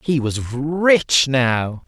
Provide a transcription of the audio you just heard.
He was rich now.